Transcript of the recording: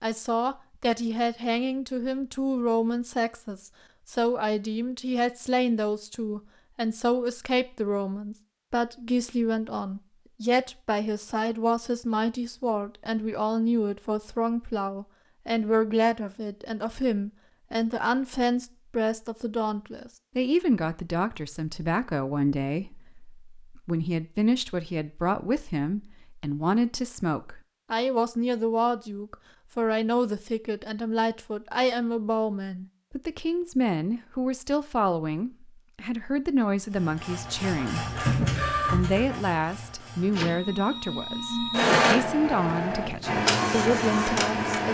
I saw that he had hanging to him 2 Roman sexes, so I deemed he had slain those 2, and so escaped the Romans. But Gisli went on. Yet by his side was his mighty sword, and we all knew it for Throngplow, and were glad of it and of him, and the unfenced breast of the Dauntless. They even got the doctor some tobacco one day, when he had finished what he had brought with him, and wanted to smoke. I was near the war duke, for I know the thicket, and am Lightfoot. I am a bowman. But the king's men, who were still following, had heard the noise of the monkeys cheering, and they at last knew where the doctor was, and hastened on to catch him. The woodland times,